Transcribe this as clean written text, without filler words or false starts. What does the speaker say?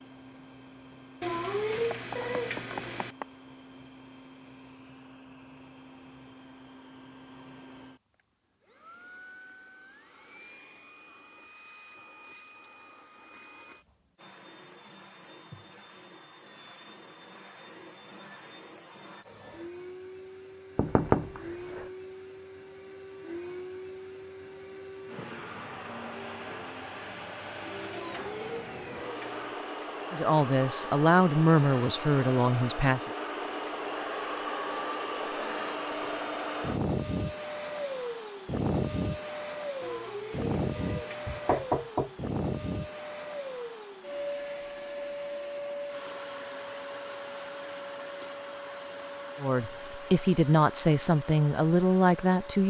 To all this, a loud murmur was heard along his passage. Lord, if he did not say something a little like that to you?